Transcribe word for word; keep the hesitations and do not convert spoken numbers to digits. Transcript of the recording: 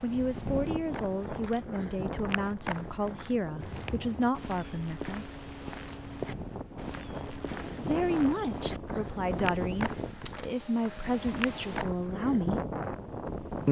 When he was forty years old, he went one day to a mountain called Hira, which was not far from Mecca. Very much, replied Dotterine, if my present mistress will allow me.